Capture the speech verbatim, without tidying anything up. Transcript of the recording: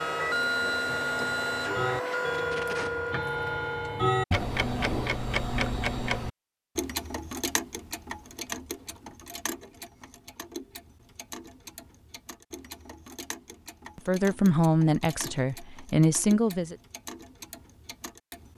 Further from home than Exeter, in his single visit